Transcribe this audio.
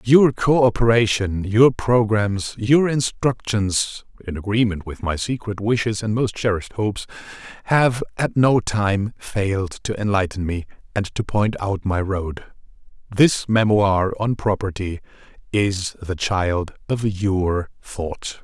your cooperation, your programs, your instructions, in agreement with my secret wishes and most cherished hopes, have at no time failed to enlighten me and to point out my road. This memoir on property is the child of your thought.